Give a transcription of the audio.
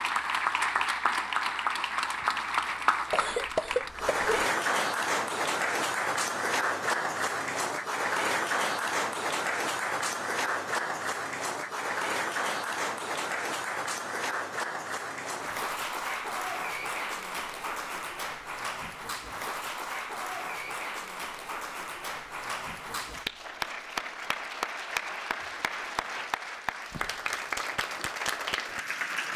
(no speech)